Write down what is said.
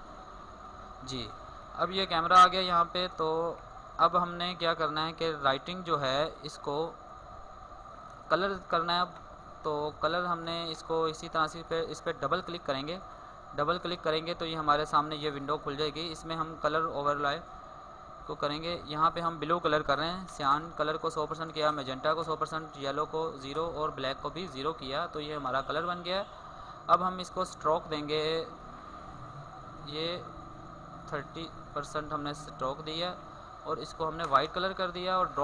जी। अब ये कैमरा आ गया यहाँ पे, तो अब हमने क्या करना है कि राइटिंग जो है इसको कलर करना है। अब तो कलर हमने इसको इसी तरह से इस पर डबल क्लिक करेंगे। डबल क्लिक करेंगे तो ये हमारे सामने ये विंडो खुल जाएगी। इसमें हम कलर ओवरले को करेंगे। यहाँ पे हम ब्लू कलर कर रहे हैं, सियान कलर को 100% किया, मैजेंटा को 100%, येलो को 0 और ब्लैक को भी 0 किया, तो ये हमारा कलर बन गया। अब हम इसको स्ट्रोक देंगे, ये 30% हमने स्ट्रोक दिया और इसको हमने वाइट कलर कर दिया और